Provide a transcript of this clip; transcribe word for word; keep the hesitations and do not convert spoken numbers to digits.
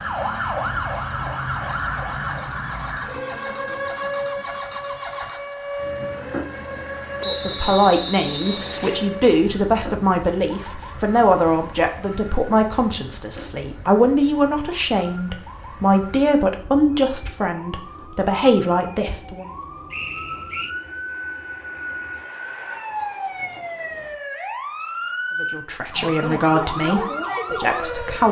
Lots of polite names, which you do, to the best of my belief, for no other object than to put my conscience to sleep. I wonder you are not ashamed, my dear but unjust friend, to behave like this to one. Your treachery in regard to me, subject to